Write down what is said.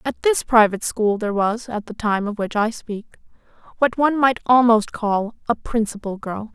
At this private school there was, at the time of which I speak, what one might almost call a principal girl,